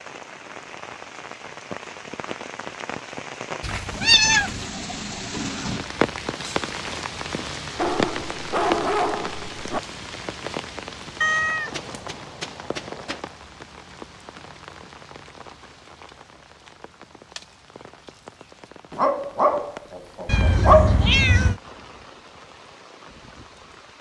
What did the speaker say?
(no speech)